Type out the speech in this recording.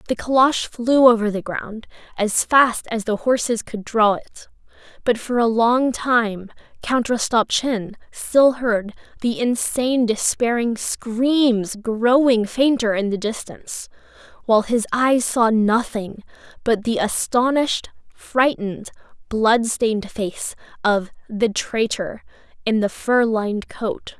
The caloche flew over the ground as fast as the horses could draw it. But for a long time, Count Rostopchin still heard the insane, despairing screams growing fainter in the distance, while his eyes saw nothing but the astonished, frightened, blood-stained face of the traitor in the fur-lined coat.